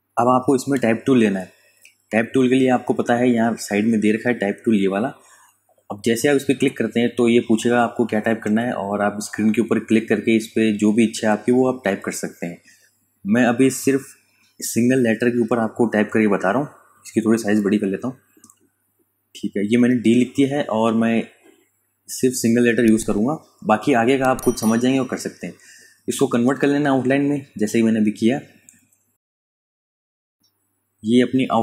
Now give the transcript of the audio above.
अब आपको इसमें टाइप टूल लेना है। टाइप टूल के लिए आपको पता है यहाँ साइड में दे रखा है टाइप टूल, ये वाला। अब जैसे आप इस पर क्लिक करते हैं तो ये पूछेगा आपको क्या टाइप करना है, और आप स्क्रीन के ऊपर क्लिक करके इस पर जो भी इच्छा है आपकी वो आप टाइप कर सकते हैं। मैं अभी सिर्फ सिंगल लेटर के ऊपर आपको टाइप करके बता रहा हूँ। इसकी थोड़ी साइज़ बड़ी कर लेता हूँ, ठीक है। ये मैंने डी लिख दिया है और मैं सिर्फ सिंगल लेटर यूज़ करूँगा, बाकी आगे का आप खुद समझ जाएंगे और कर सकते हैं। इसको कन्वर्ट कर लेना आउटलाइन में, जैसे ही मैंने अभी किया। ये अपनी